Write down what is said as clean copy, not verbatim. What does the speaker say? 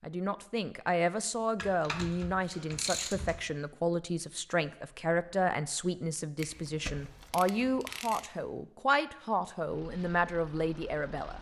I do not think I ever saw a girl who united in such perfection the qualities of strength of character and sweetness of disposition. Are you heart-whole, quite heart-whole, in the matter of Lady Arabella?